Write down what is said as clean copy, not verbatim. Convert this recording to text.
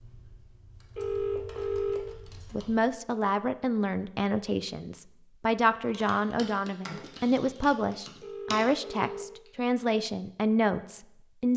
with most elaborate and learned annotations by Dr. John O'Donovan, and it was published, Irish text, translation, and notes, in